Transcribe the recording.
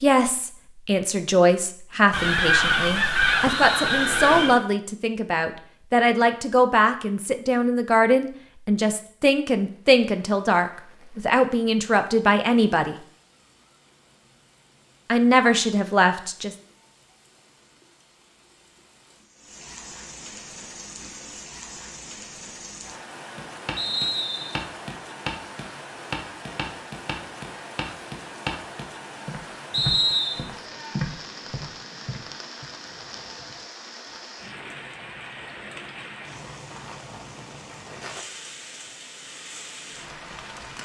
"Yes," answered Joyce, half impatiently. "I've got something so lovely to think about that I'd like to go back and sit down in the garden and just think and think until dark, without being interrupted by anybody. I never should have left just..."